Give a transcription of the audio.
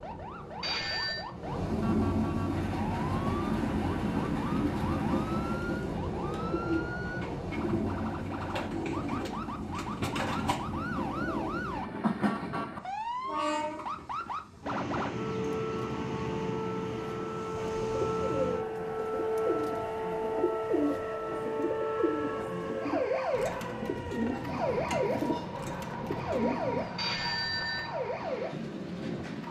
(no speech)